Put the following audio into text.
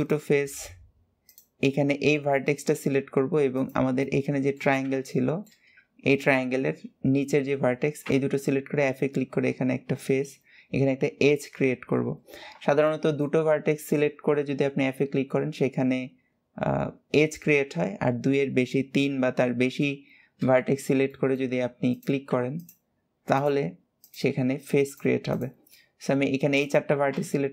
দুটো ফেস এখানে এই ভার্টেক্সটা সিলেক্ট করব এবং আমাদের এখানে যে ট্রায়াঙ্গেল ছিল এই ট্রায়াঙ্গেলের নিচের যে ভার্টেক্স এই দুটো সিলেক্ট করে এফে ক্লিক করে এখানে একটা ফেস এখানে একটা এজ ক্রিয়েট করব। সাধারণত দুটো ভার্টেক্স সিলেক্ট করে যদি আপনি এফে ক্লিক করেন সেখানে এজ ক্রিয়েট হয়, আর 2-এর বেশি 3 বা তার বেশি ভার্টেক্স সিলেক্ট করে যদি আপনি ক্লিক করেন তাহলে সেখানে ফেস ক্রিয়েট হবে। সো আমি এখানে এই 4টা ভার্টেক্স সিলেক্ট